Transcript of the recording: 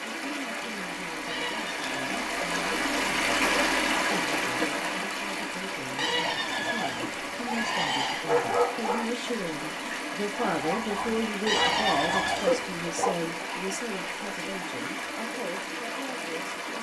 The father, before he went to bed, expressed in his son, trepidation, I thought that